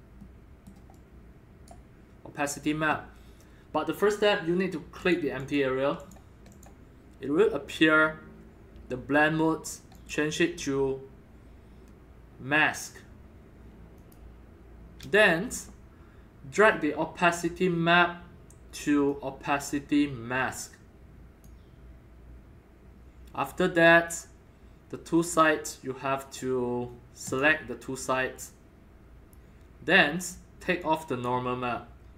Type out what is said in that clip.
opacity map. But the first step, you need to click the empty area. It will appear the blend modes. Change it to mask. Then drag the opacity map to opacity mask. After that, the two sides, you have to select the two sides. Then take off the normal map.